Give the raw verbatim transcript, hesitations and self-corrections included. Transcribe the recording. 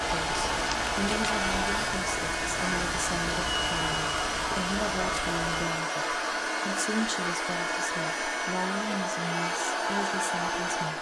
And these are my walking sticks under the sound of the fire. They never turn again. And soon she was back to sleep, lying on his knees, as he sat listening.